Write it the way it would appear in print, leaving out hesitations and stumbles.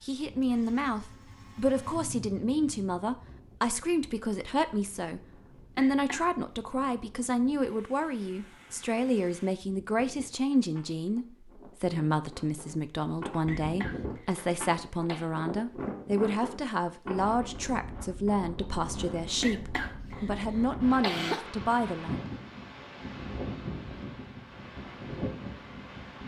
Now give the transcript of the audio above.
He hit me in the mouth. But of course he didn't mean to, Mother. I screamed because it hurt me so. And then I tried not to cry because I knew it would worry you. Australia is making the greatest change in Jean, said her mother to Mrs. MacDonald one day, as they sat upon the veranda. They would have to have large tracts of land to pasture their sheep, but had not money enough to buy the land.